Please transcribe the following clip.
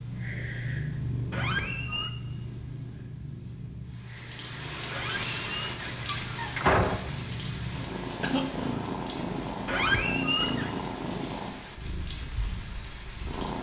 (no speech)